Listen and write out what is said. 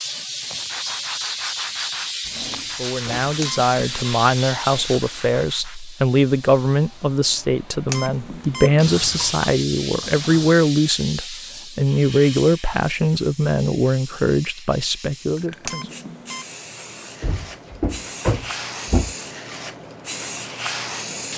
but were now desired to mind their household affairs and leave the government of the state to the men. The bands of society were everywhere loosened, and the irregular passions of men were encouraged by speculative principles.